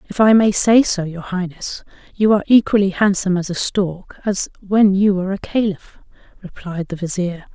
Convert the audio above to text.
If I may say so, your highness, you are equally handsome as a stork as when you were a caliph," replied the vizier.